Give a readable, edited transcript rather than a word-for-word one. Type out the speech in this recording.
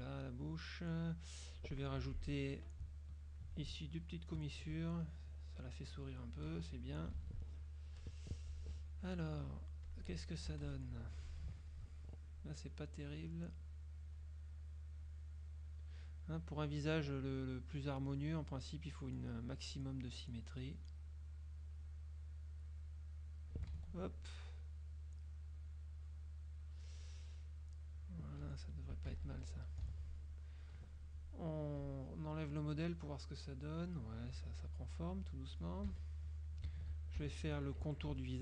Là, la bouche. Je vais rajouter ici 2 petites commissures. Ça la fait sourire un peu, c'est bien. Alors, qu'est-ce que ça donne? Là, c'est pas terrible. Hein, pour un visage le plus harmonieux, en principe, il faut un maximum de symétrie. Hop. Voilà, ça devrait pas être mal, ça. On enlève le modèle pour voir ce que ça donne. Ouais, ça prend forme tout doucement. Je vais faire le contour du visage.